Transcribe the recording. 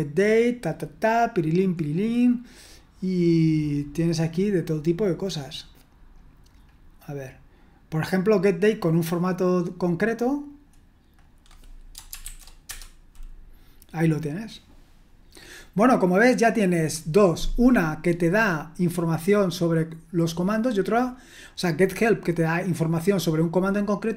Date, pirilín. Y tienes aquí de todo tipo de cosas. A ver, por ejemplo, getDate con un formato concreto. Ahí lo tienes. Bueno, como ves, ya tienes dos. Una que te da información sobre los comandos y otra, o sea, getHelp, que te da información sobre un comando en concreto.